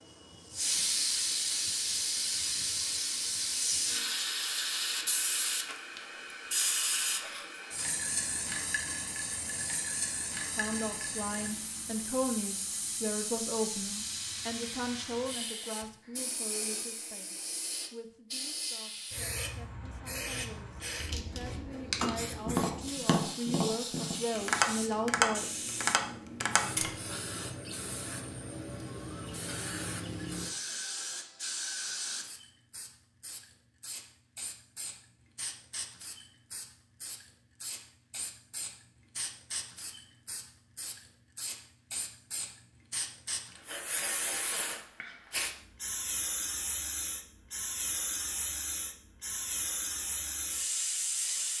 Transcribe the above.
Sound of swine and ponies where it was open, and the sun shone and the grass grew for a little space. With these dogs kept beside the woods, and presently he cried out 2 or 3 words of Welsh in a loud voice.